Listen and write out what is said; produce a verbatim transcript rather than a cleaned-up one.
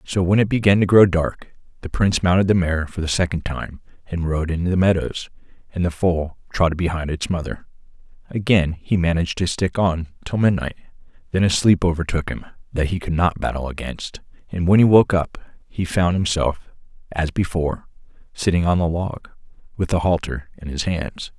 So when it began to grow dark, the prince mounted the mare for the second time and rode into the meadows, and the foal trotted behind its mother. Again he managed to stick on till midnight. Then a sleep overtook him that he could not battle against, and when he woke up, he found himself, as before, sitting on the log, with the halter in his hands.